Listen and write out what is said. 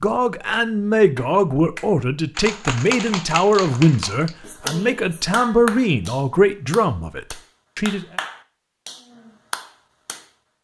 Gog and Magog were ordered to take the Maiden Tower of Windsor and make a tambourine or great drum of it, treated